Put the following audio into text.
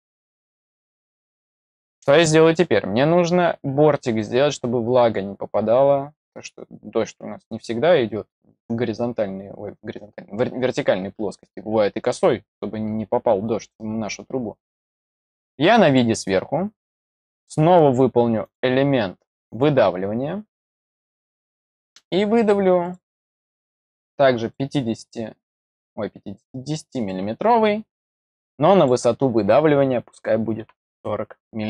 Что я сделаю теперь? Мне нужно бортик сделать, чтобы влага не попадала. Потому что дождь у нас не всегда идет в вертикальной плоскости. Бывает и косой, чтобы не попал дождь в нашу трубу. Я на виде сверху снова выполню элемент выдавливания. И выдавлю также 10 миллиметровый, но на высоту выдавливания пускай будет 40 мм.